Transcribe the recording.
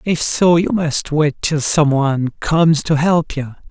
If so, you must wait till someone comes to help you.